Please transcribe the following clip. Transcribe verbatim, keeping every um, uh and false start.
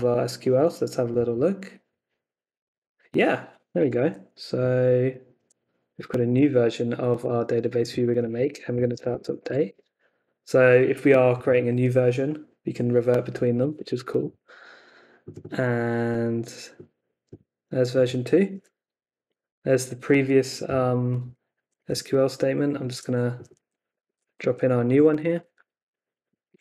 S Q L. So let's have a little look. Yeah, there we go. So we've got a new version of our database view we're going to make, and we're going to tell it to update. So if we are creating a new version, we can revert between them, which is cool. And there's version two. There's the previous um, S Q L statement. I'm just going to drop in our new one here.